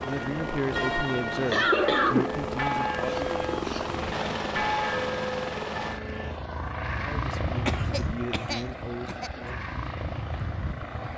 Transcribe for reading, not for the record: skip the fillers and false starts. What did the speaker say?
An agreement period openly observed, and it contains an obligation to pay this payment to the view that the hand owes the court